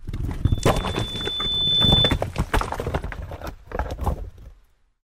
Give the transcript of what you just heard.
(no speech)